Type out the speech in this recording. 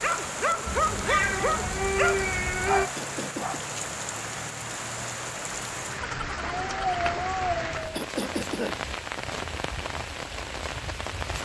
(no speech)